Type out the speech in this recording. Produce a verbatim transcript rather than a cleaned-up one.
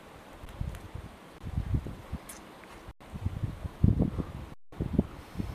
(no speech)